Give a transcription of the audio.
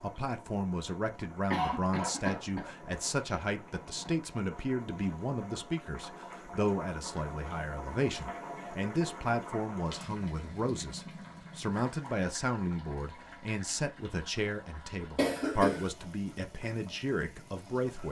A platform was erected round the bronze statue at such a height that the statesman appeared to be one of the speakers, though at a slightly higher elevation, and this platform was hung with roses, surmounted by a sounding board, and set with a chair and table. Part was to be a panegyric of Braithwaite.